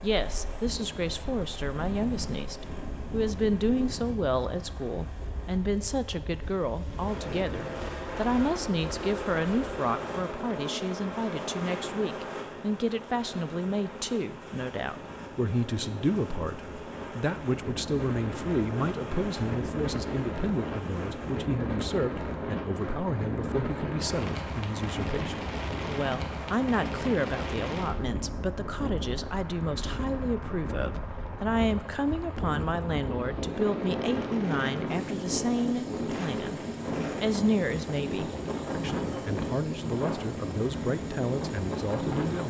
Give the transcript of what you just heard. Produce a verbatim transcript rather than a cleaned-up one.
Yes, this is Grace Forrester, my youngest niece, who has been doing so well at school, and been such a good girl altogether, that I must needs give her a new frock for a party she is invited to next week, and get it fashionably made too, no doubt. Were he to subdue a part, that which would still remain free might oppose him with forces independent of those which he had usurped, and overpower him before he could be settled in his usurpation. Well, I'm not clear about the allotments, but the cottages I do most highly approve of, and I am coming upon my landlord to build me eight or nine after the same plan, as near as may be proportioned, and tarnish the lustre of those bright talents and exalted endeavors